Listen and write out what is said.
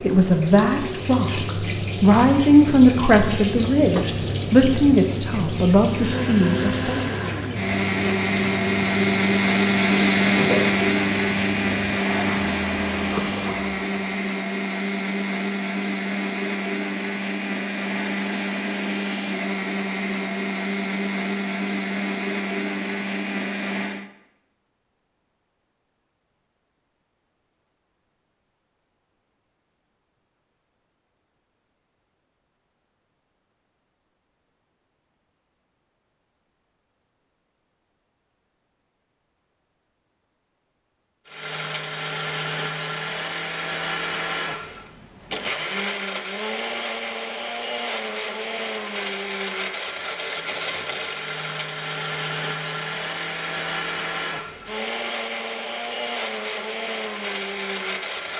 It was a vast rock, rising from the crest of the ridge, lifting its top above the sea above.